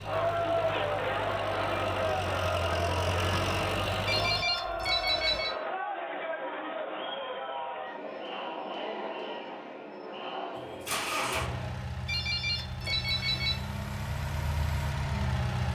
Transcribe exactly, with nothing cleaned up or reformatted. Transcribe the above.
(no speech)